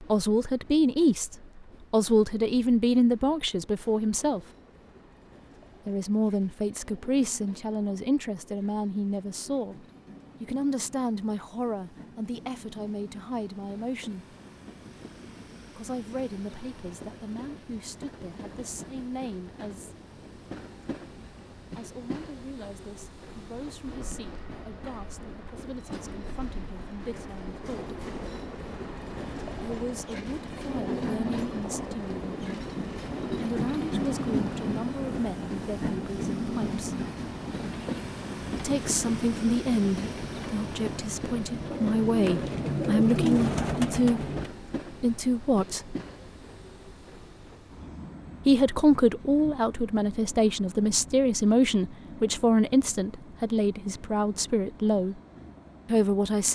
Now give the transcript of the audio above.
Oswald had been east. Oswald had even been in the Berkshires before himself. There is more than fate's caprice in Challoner's interest in a man he never saw. You can understand my horror and the effort I made to hide my emotion. Because I've read in the papers that the man who stood there had the same name as... As Orlando realised this, he rose from his seat, aghast at the possibilities confronting him from this line of thought. There was a wood fire burning in the sitting room, and around it was grouped a number of men with their papers and pipes. It takes something from the end. The object is pointed my way. I am looking into what? He had conquered all outward manifestation of the mysterious emotion which for an instant had laid his proud spirit low. Over what I